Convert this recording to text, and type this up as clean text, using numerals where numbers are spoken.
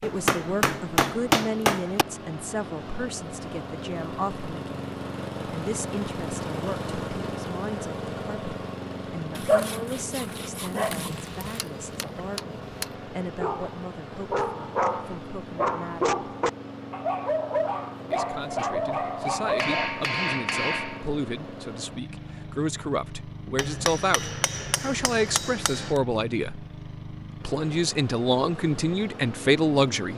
It was the work of a good many minutes and several persons to get the jam off them again, and this interesting work took people's minds off the carpet, and nothing more was said just then about its badness as a bargain, and about what Mother hoped for from coconut matter. This concentrated society, abusing itself, polluted, so to speak, grows corrupt, wears itself out. How shall I express this horrible idea? Plunges into long-continued and fatal luxury,